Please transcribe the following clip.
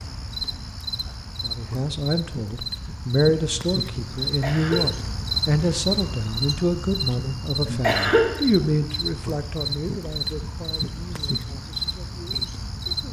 He has, I am told, married a storekeeper in New York and has settled down into a good mother of a family. Do you mean to reflect on me that I have been quiet in New York?